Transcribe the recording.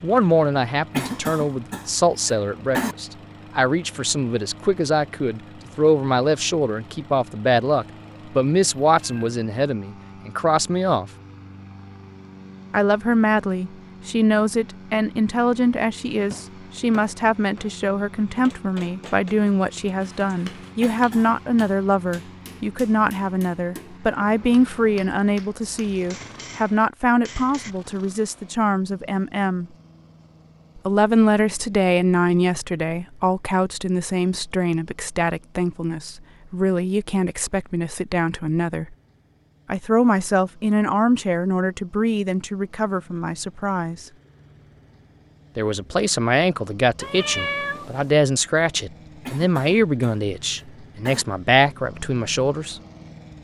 One morning I happened to turn over the salt cellar at breakfast. I reached for some of it as quick as I could to throw over my left shoulder and keep off the bad luck, but Miss Watson was in ahead of me and crossed me off. I love her madly. She knows it, and intelligent as she is, she must have meant to show her contempt for me by doing what she has done. You have not another lover. You could not have another. But I, being free and unable to see you, have not found it possible to resist the charms of M.M. 11 letters today and 9 yesterday, all couched in the same strain of ecstatic thankfulness. Really, you can't expect me to sit down to another. I throw myself in an armchair in order to breathe and to recover from my surprise. There was a place on my ankle that got to itching, but I dasn't scratch it. And then my ear begun to itch, and next my back, right between my shoulders.